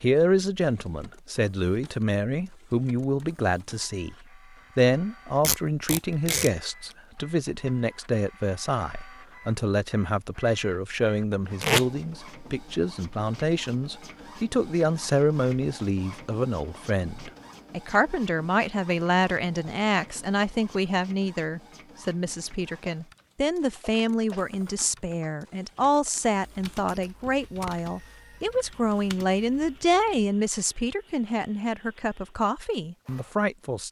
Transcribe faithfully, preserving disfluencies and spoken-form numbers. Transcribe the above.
"Here is a gentleman," said Louis to Mary, "whom you will be glad to see." Then, after entreating his guests to visit him next day at Versailles, and to let him have the pleasure of showing them his buildings, pictures, and plantations, he took the unceremonious leave of an old friend. "A carpenter might have a ladder and an axe, and I think we have neither," said Missus Peterkin. Then the family were in despair, and all sat and thought a great while. It was growing late in the day, and Missus Peterkin hadn't had her cup of coffee. The frightful